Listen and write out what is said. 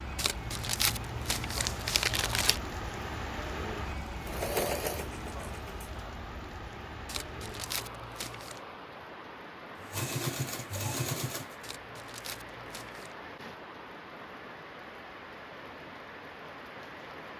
(no speech)